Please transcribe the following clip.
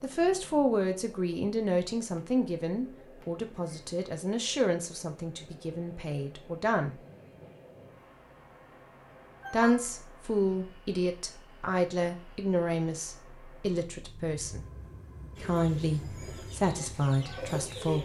The first 4 words agree in denoting something given or deposited as an assurance of something to be given, paid, or done. Dunce, fool, idiot, idler, ignoramus, illiterate person. Kindly, satisfied, trustful.